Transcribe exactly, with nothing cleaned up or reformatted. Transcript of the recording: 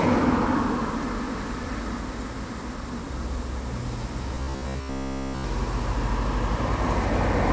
(no speech)